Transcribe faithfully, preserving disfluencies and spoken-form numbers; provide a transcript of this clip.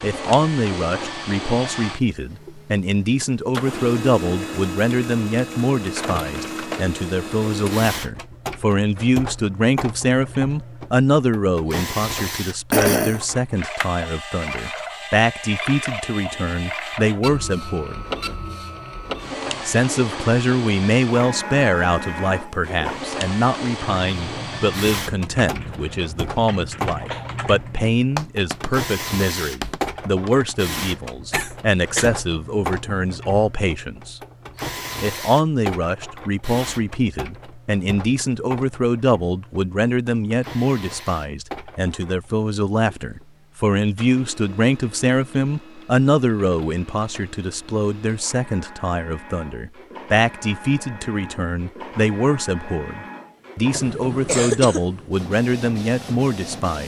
If on they rushed, repulse repeated, an indecent overthrow doubled would render them yet more despised, and to their foes a laughter. For in view stood rank of seraphim, another row in posture to display their second tire of thunder. Back defeated to return, they worse abhorred. Sense of pleasure we may well spare out of life perhaps, and not repine, but live content, which is the calmest life. But pain is perfect misery, the worst of evils, and excessive overturns all patience. If on they rushed, repulse repeated, an indecent overthrow doubled would render them yet more despised, and to their foes a laughter. For in view stood rank of seraphim, another row in posture to displode their second tire of thunder. Back defeated to return, they worse abhorred. Decent overthrow doubled would render them yet more despised,